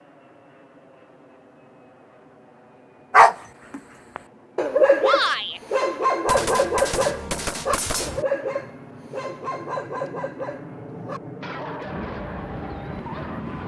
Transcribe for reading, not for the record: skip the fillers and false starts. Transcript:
(no speech)